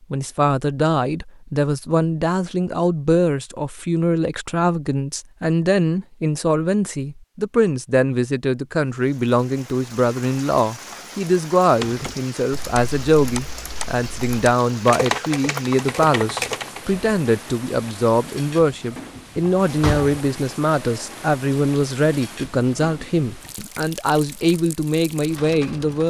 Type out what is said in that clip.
When his father died, there was one dazzling outburst of funeral extravagance and then insolvency. The prince then visited the country belonging to his brother-in-law. He disguised himself as a jogi and, sitting down by a tree near the palace, pretended to be absorbed in worship. In ordinary business matters, everyone was ready to consult him, and I was able to make my way in the world.